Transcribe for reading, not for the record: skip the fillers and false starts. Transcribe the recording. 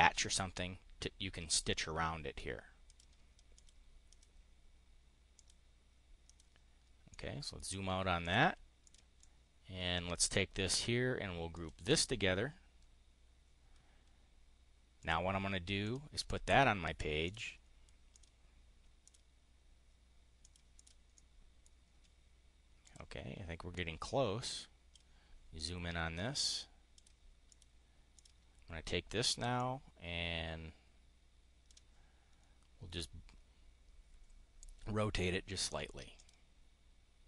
patch or something, you can stitch around it here. Okay, so let's zoom out on that. And let's take this here and we'll group this together. Now what I'm going to do is put that on my page. Okay, I think we're getting close. Zoom in on this. I'm going to take this now and we'll just rotate it just slightly.